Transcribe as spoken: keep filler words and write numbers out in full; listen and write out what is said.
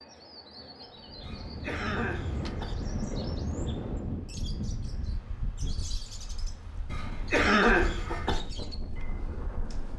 (no speech)